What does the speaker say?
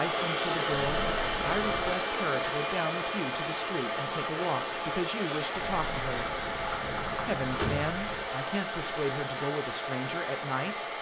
icing for the girl. I request her to go down with you to the street and take a walk, because you wish to talk to her." "Heavens, man, I can't persuade her to go with a stranger at night.